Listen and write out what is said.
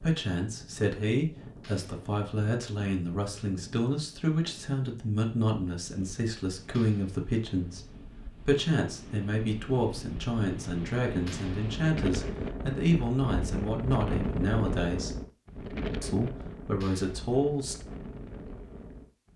"Perchance," said he, as the 5 lads lay in the rustling stillness through which sounded the monotonous and ceaseless cooing of the pigeons, "perchance there may be dwarfs and giants and dragons and enchanters and evil knights and what not even nowadays." There rose a tall